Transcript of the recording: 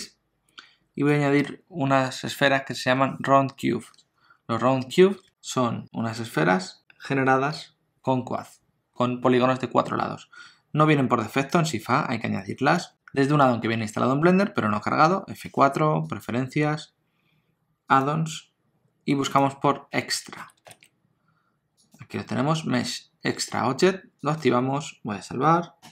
y voy a añadir unas esferas que se llaman Round Cube. Los Round Cube son unas esferas generadas con Quad, con polígonos de 4 lados. No vienen por defecto en SIFA, hay que añadirlas desde un addon que viene instalado en Blender pero no cargado. F4, preferencias, addons y buscamos por extra. Aquí lo tenemos, Mesh Extra Object, lo activamos, voy a salvar